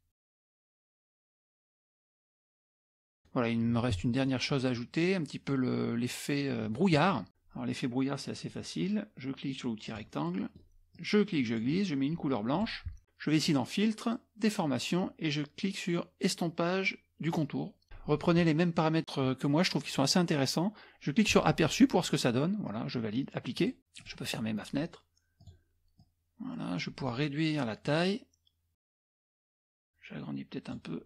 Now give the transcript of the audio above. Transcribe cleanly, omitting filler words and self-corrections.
Voilà, il me reste une dernière chose à ajouter, un petit peu l'effet brouillard. Alors l'effet brouillard c'est assez facile, je clique sur l'outil rectangle, je clique, je glisse, je mets une couleur blanche, je vais ici dans filtre, déformation, et je clique sur estompage du contour. Reprenez les mêmes paramètres que moi, je trouve qu'ils sont assez intéressants. Je clique sur aperçu pour voir ce que ça donne, voilà, je valide, appliquer, je peux fermer ma fenêtre. Voilà, je vais pouvoir réduire la taille. J'agrandis peut-être un peu.